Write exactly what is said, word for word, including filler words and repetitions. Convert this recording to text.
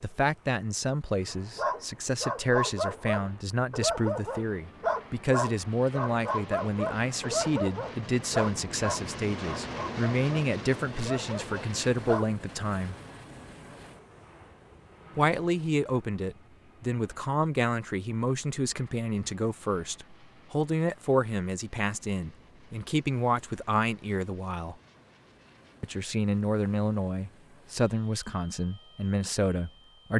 The fact that in some places successive terraces are found does not disprove the theory, because it is more than likely that when the ice receded, it did so in successive stages, remaining at different positions for a considerable length of time. Quietly he opened it, then with calm gallantry he motioned to his companion to go first, holding it for him as he passed in, and keeping watch with eye and ear the while. Which are seen in northern Illinois, southern Wisconsin, and Minnesota, are